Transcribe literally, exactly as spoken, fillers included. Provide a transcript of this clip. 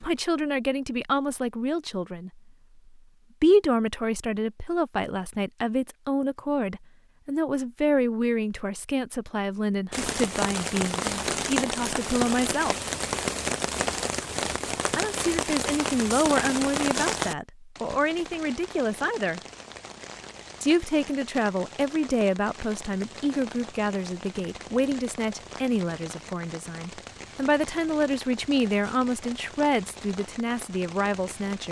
My children are getting to be almost like real children. B dormitory started a pillow fight last night of its own accord, and that was very wearying to our scant supply of linen who stood by and beamed, even tossed a pillow myself. I don't see that there's anything low or unworthy about that, or, or anything ridiculous either. You've taken to travel every day about post time, an eager group gathers at the gate, waiting to snatch any letters of foreign design, and by the time the letters reach me, they are almost in shreds through the tenacity of rival snatchers.